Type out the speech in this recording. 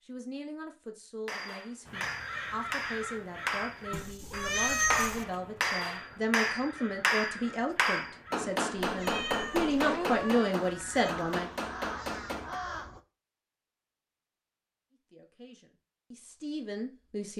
She was kneeling on a footstool at Maggie's feet after placing that dark lady in the large green velvet chair. "Then my compliment ought to be eloquent," said Stephen, really not quite knowing what he said while the occasion. "Stephen," Lucy